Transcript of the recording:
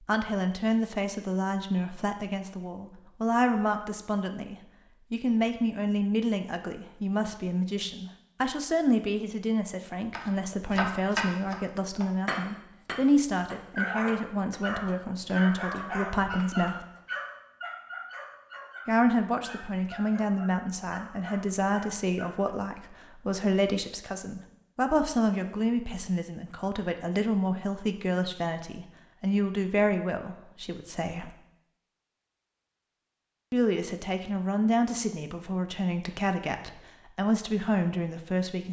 Aunt Helen turned the face of the large mirror flat against the wall, while I remarked despondently, "You can make me only middling ugly. You must be a magician." "I shall certainly be here to dinner," said Frank, "unless the pony fails me or I get lost on the mountain." Then he started, and Harriet at once went to work on Stone and Toddy, with a pipe in his mouth. Gowran had watched the pony coming down the mountain side, and had desired to see of what like was her ladyship's cousin. "Rub off some of your gloomy pessimism and cultivate a little more healthy girlish vanity, and you will do very well," she would say. Julius had taken a run down to Sydney before returning to Caddagat, and was to be home during the first week in